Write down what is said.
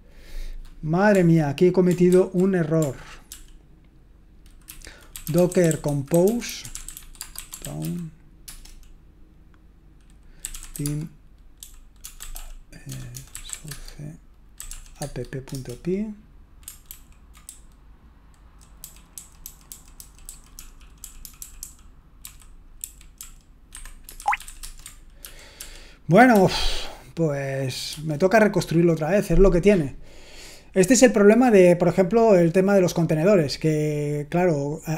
Madre mía, aquí he cometido un error. Docker compose. Team source app.py. Bueno, pues me toca reconstruirlo otra vez, es lo que tiene. Este es el problema de, por ejemplo, el tema de los contenedores, que claro,